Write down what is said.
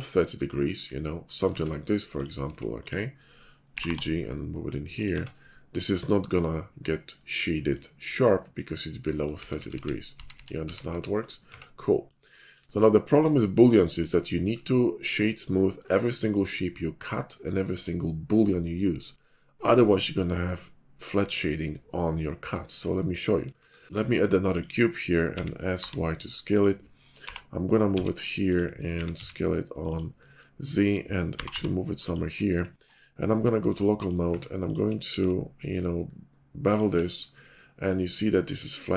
30 degrees, you know, something like this, for example, okay? GG, and move it in here. This is not gonna get shaded sharp because it's below 30 degrees. You understand how it works? Cool. So now the problem with booleans is that you need to shade smooth every single shape you cut and every single boolean you use. Otherwise, you're gonna have flat shading on your cuts. So let me show you. Let me add another cube here and SY to scale it. I'm gonna move it here and scale it on Z and actually move it somewhere here. And I'm gonna go to local mode and I'm going to, you know, bevel this, and you see that this is flat.